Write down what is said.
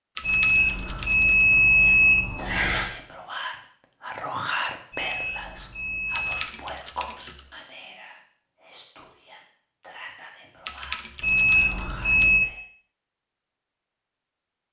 De probar, arrojar perlas a los puercos. Manera, estudia, trata de probar, arrojar perlas.